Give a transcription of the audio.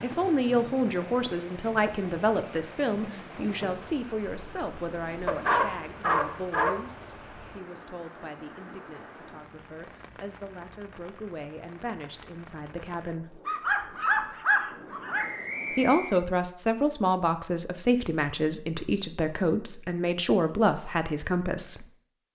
If only you'll hold your horses until I can develop this film, you shall see for yourself whether I know a stag from a bull moose," he was told by the indignant photographer as the latter broke away and vanished inside the cabin. He also thrust several small boxes of safety matches into each of their coats and made sure Bluff had his compass.